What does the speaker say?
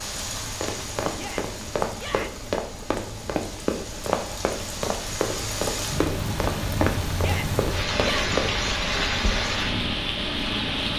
(no speech)